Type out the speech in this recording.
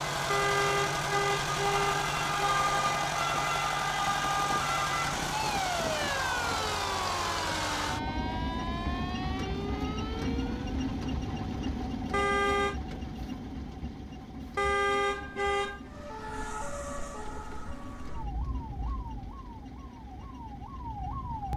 (no speech)